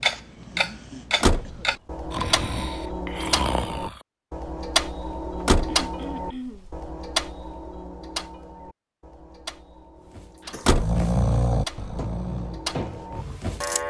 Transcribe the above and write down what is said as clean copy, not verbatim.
(no speech)